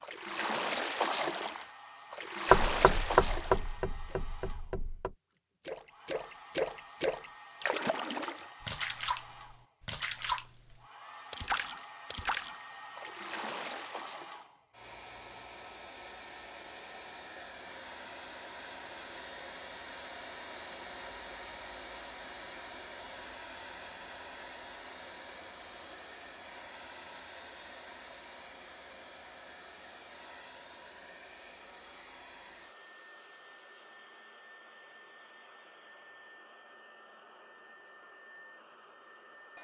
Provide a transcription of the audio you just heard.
(no speech)